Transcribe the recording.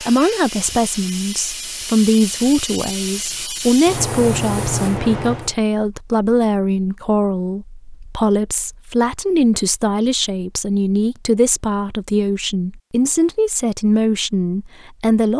Among other specimens from these waterways are net protopes and peacock-tailed Labellarian coral, polyps flattened into stylish shapes and unique to this part of the ocean, instantly set in motion, and the